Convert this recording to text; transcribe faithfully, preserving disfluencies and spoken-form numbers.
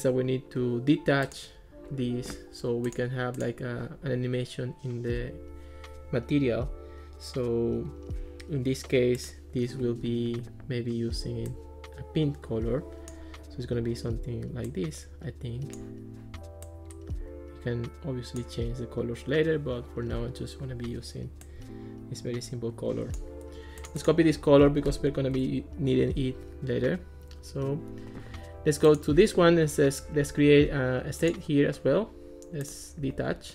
So we need to detach this so we can have like a, an animation in the material. So in this case, this will be maybe using a pink color. So it's going to be something like this, I think. You can obviously change the colors later, but for now I just want to be using this very simple color. Let's copy this color because we're going to be needing it later. So let's go to this one and says let's create a state here as well. Let's detach.